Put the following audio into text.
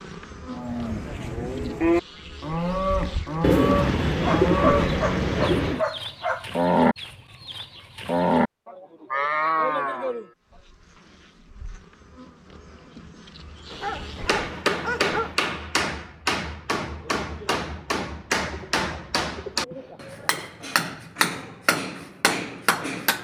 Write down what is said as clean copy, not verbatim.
(no speech)